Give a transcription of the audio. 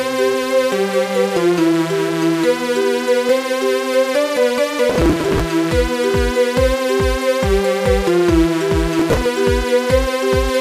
(no speech)